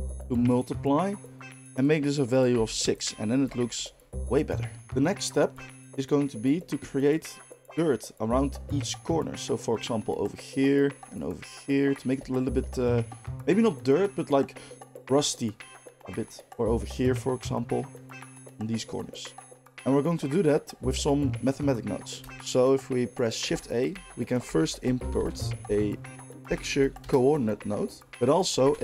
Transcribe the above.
to multiply and make this a value of 6, and then it looks way better. The next step is going to be to create dirt around each corner. So for example over here and over here, to make it a little bit, maybe not dirt, but like rusty a bit. Or over here, for example, in these corners. And we're going to do that with some mathematic nodes. So if we press Shift A, we can first import a texture coordinate node, but also